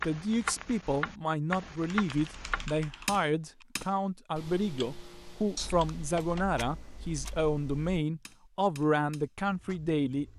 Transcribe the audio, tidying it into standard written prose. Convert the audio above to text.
the Duke's people might not relieve it, they hired Count Alberigo, who from Zagonara, his own domain, overran the country daily